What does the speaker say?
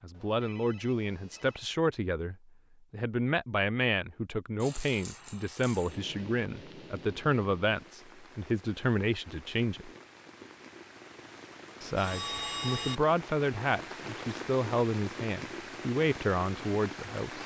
As Blood and Lord Julian had stepped ashore together, they had been met by a man who took no pains to dissemble his chagrin at the turn of events, and his determination to change it. Sighed, and with the broad feathered hat which he still held in his hand, he waved her on towards the house.